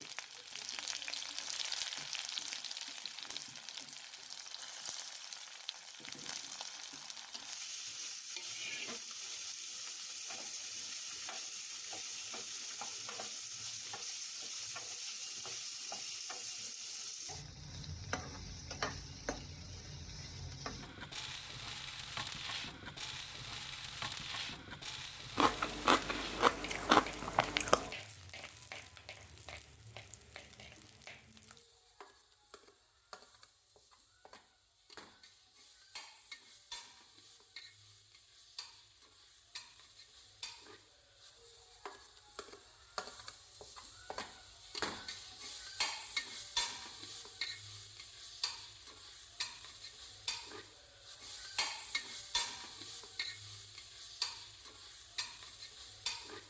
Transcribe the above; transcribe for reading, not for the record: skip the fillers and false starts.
(no speech)